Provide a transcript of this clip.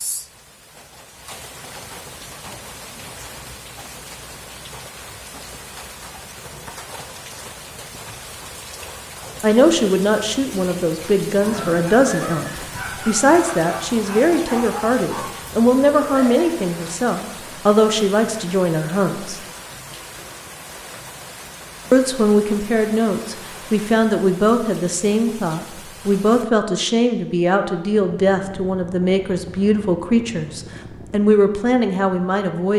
I know she would not shoot one of those big guns for a dozen elk. Besides that, she is very tender-hearted and will never harm anything herself, although she likes to join our hunts. When we compared notes, we found that we both had the same thought. We both felt ashamed to be out to deal death to one of the Maker's beautiful creatures, and we were planning how we might avoid